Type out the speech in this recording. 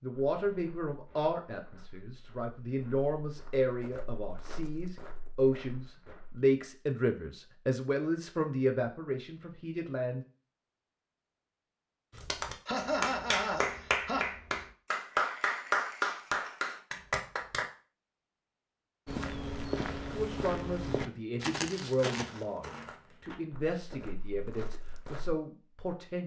The water vapor of our atmosphere is derived from the enormous area of our seas, oceans, lakes, and rivers, as well as from the evaporation from heated land. To astronomers and to the educated world at large, to investigate the evidence for so portentous